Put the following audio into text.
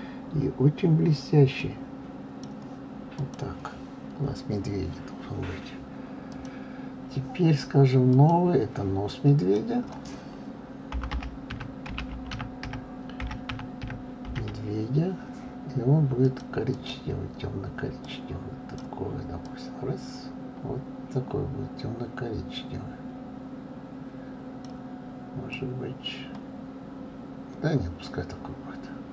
и очень блестящий. Вот так. Глаз медведя должен быть. Теперь, скажем, новый. Это нос медведя. И он будет коричневый, темно-коричневый. Такой, допустим. Раз. Вот такой будет темно-коричневый. Может быть... Да нет, пускай такой будет.